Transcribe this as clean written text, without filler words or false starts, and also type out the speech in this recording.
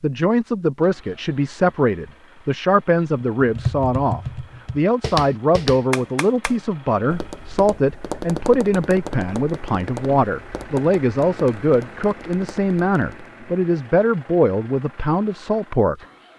The joints of the brisket should be separated, the sharp ends of the ribs sawed off, the outside rubbed over with a little piece of butter, salt it, and put it in a bake pan with a pint of water. The leg is also good cooked in the same manner, but it is better boiled with a pound of salt pork.